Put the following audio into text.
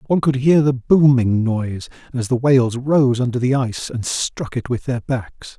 One could hear the booming noise as the whales rose under the ice and struck it with their backs.